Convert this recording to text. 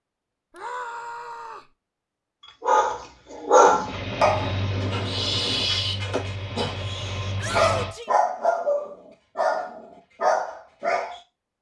(no speech)